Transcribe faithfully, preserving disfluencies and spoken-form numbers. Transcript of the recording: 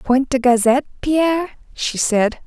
"Want the Gazette, Pierre?" she said.